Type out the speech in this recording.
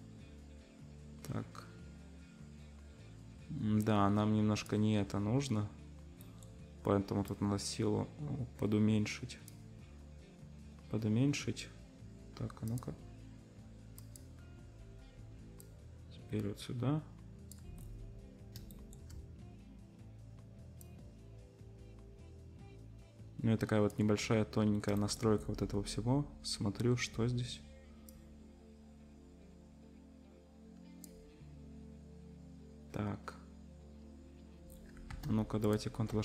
Так. Да, нам немножко не это нужно. Поэтому тут надо силу подуменьшить. Подуменьшить. Так, а ну-ка. Теперь вот сюда. У меня такая вот небольшая тоненькая настройка вот этого всего. Смотрю, что здесь. Так. Ну-ка, давайте Ctrl